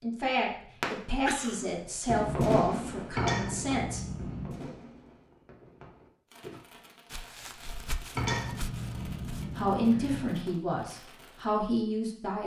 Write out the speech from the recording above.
In fact, it passes itself off for common sense. How indifferent he was, how he used dialogue.